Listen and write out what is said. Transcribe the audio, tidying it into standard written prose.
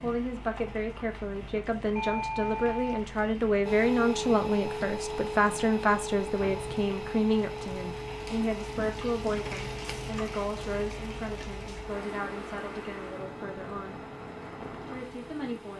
Holding his bucket very carefully, Jacob then jumped deliberately and trotted away very nonchalantly at first, but faster and faster as the waves came creaming up to him, and he had to swerve to avoid them, and the gulls rose in front of him and floated out and settled again a little further on. "Where's the money, boy?"